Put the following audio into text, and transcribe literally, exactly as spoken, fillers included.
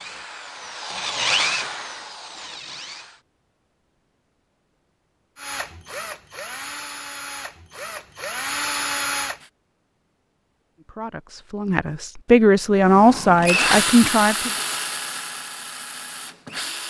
Products flung at us vigorously on all sides, I contrived to